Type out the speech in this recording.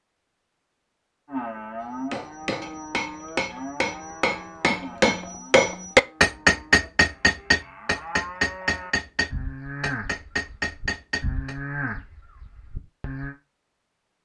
(no speech)